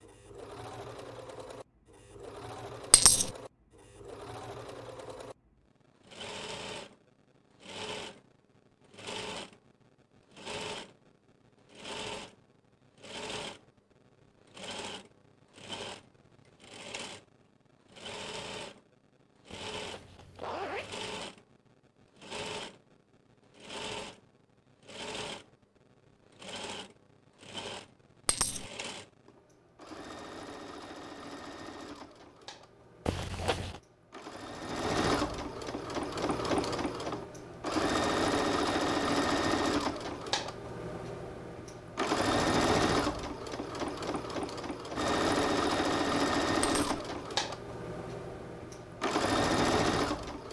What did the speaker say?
(no speech)